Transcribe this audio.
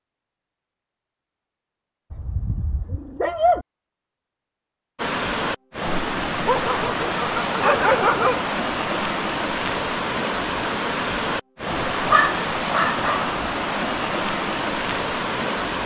(no speech)